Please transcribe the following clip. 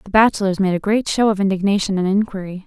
The bachelors made a great show of indignation and inquiry.